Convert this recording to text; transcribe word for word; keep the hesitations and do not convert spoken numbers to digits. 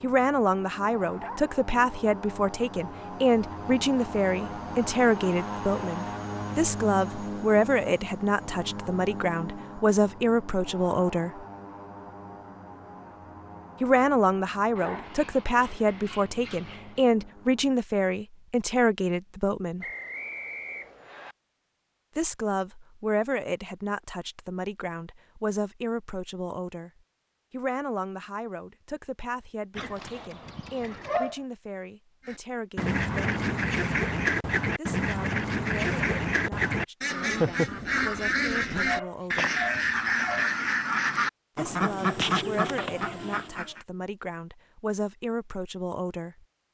He ran along the high road, took the path he had before taken, and, reaching the ferry, interrogated the boatman. This glove, wherever it had not touched the muddy ground, was of irreproachable odor. He ran along the high road, took the path he had before taken, and, reaching the ferry, interrogated the boatman. This glove, wherever it had not touched the muddy ground, was of irreproachable odor. He ran along the high road, took the path he had before taken, and, reaching the ferry, interrogated the boatman. This glove, wherever it had not touched the muddy ground, was of irreproachable odor. This glove, wherever it had not touched the muddy ground, was of irreproachable odor.